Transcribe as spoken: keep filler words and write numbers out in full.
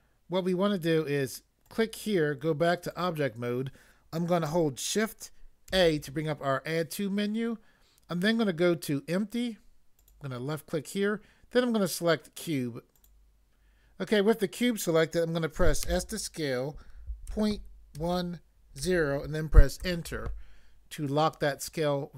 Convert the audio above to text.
what we want to do is click here, go back to object mode. I'm going to hold Shift A to bring up our Add To menu. I'm then going to go to Empty. I'm going to left click here. Then I'm going to select Cube. Okay, with the cube selected, I'm going to press S to scale, zero point one zero, and then press Enter to lock that scale